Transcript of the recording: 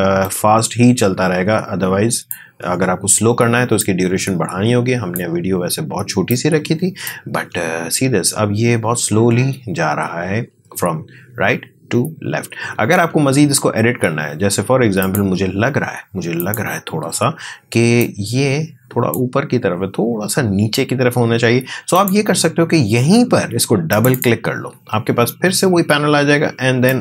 Fast ही चलता रहेगा, otherwise अगर आपको स्लो करना है तो इसकी ड्यूरेशन बढ़ानी होगी। हमने वीडियो वैसे बहुत छोटी सी रखी थी, बट सी दिस, अब ये बहुत स्लोली जा रहा है फ्रॉम राइट टू लेफ्ट। अगर आपको मज़ीद इसको एडिट करना है, जैसे फॉर एग्जांपल मुझे लग रहा है थोड़ा सा कि ये थोड़ा ऊपर की तरफ है, थोड़ा सा नीचे की तरफ होना चाहिए, सो आप ये कर सकते हो कि यहीं पर इसको डबल क्लिक कर लो, आपके पास फिर से वही पैनल आ जाएगा एंड देन